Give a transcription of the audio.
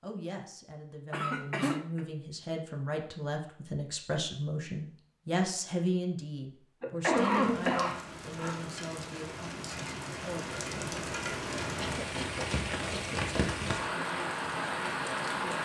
"Oh, yes," added the venerable man, moving his head from right to left with an expressive motion. "Yes, heavy indeed. For standing idle, they know themselves the accomplices of the poet."